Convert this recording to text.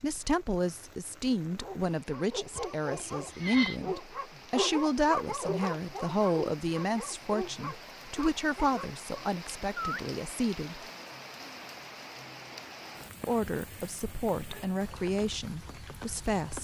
Miss Temple is esteemed one of the richest heiresses in England, as she will doubtless inherit the whole of the immense fortune to which her father so unexpectedly acceded. The order of support and recreation was fast